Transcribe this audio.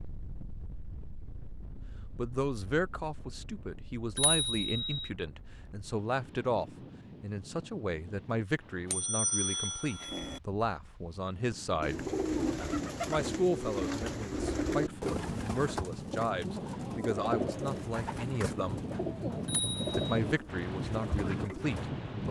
But though Zverkov was stupid, he was lively and impudent, and so laughed it off, and in such a way that my victory was not really complete. The laugh was on his side. My schoolfellows met me with spiteful and merciless jibes, because I was not like any of them. That my victory was not really complete.